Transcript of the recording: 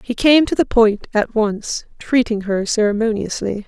He came to the point at once, treating her ceremoniously.